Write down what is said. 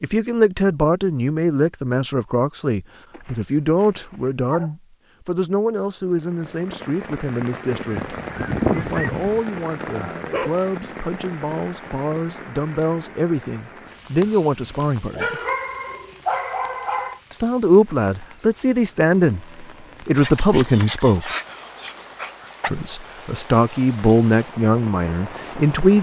If you can lick Ted Barton, you may lick the Master of Croxley. But if you don't, we're done. For there's no one else who is in the same street with him in this district. You'll find all you want there. Clubs, punching balls, bars, dumbbells, everything. Then you'll want a sparring partner. Stand up, lad. Let's see thee standing. It was the publican who spoke. A stocky, bull-necked young miner in tweed